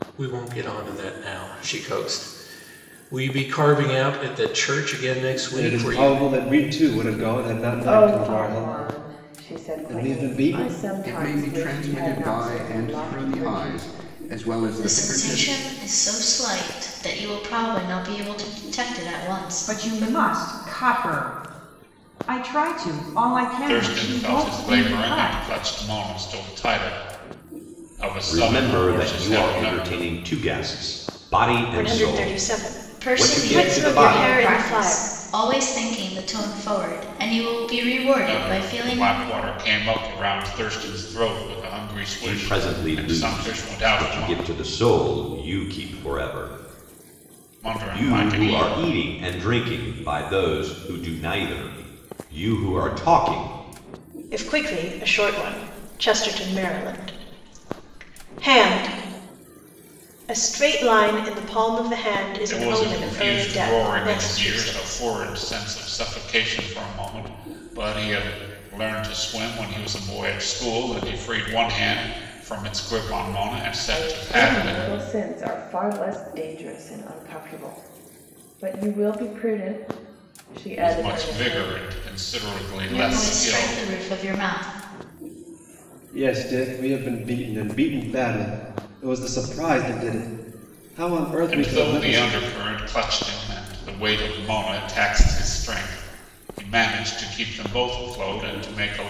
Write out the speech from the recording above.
We won't get onto that now, she coaxed. Will you be carving out at the church again next week? It is probable that we too would have gone had not Mike come to our help. She said, and we've been beaten. It may be transmitted by and through the eyes, as well as the sensation is so slight that you will probably not be able to detect it at once. But you must cut her. I try to, all I can. Thurston felt his labor-ending clutched Mom still tighter. Remember that you are entertaining two guests, body and soul. 137. Person who gets the body. Always thinking the tone forward, and you will be rewarded by feeling Blackwater came up around Thurston's throat with a hungry swish. You presently lose, what you give to the soul, you keep forever. You who are eating and drinking by those who do neither. You who are talking. If quickly, a short one. Chesterton, Maryland. Hand. A straight line in the palm of the hand is an omen of early death. There was a confused roar in his ears, a forward sense of suffocation for a moment, but he had learned to swim when he was a boy at school, and he freed one hand from its grip on Mona and set to pat it. Mortal sins are far less dangerous and uncomfortable, but you will be prudent, she added. With much vigor and considerably less skill. Strike the roof of your mouth. Yes, Dick, we have been beaten, and beaten badly. It was the surprise that did it. How on earth we could have... And though the undercurrent clutched him and the weight of Mona taxed his strength, he managed to keep them both afloat and to make a